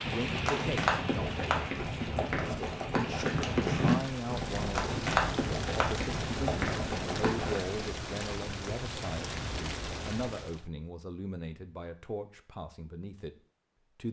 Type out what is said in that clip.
Another opening was illuminated by a torch passing beneath it.